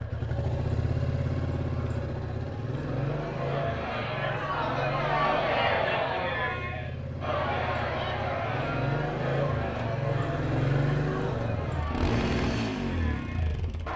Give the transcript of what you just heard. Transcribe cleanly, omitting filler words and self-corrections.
(no speech)